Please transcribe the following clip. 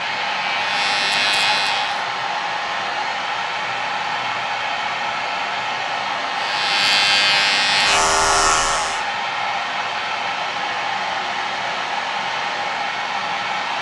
(no speech)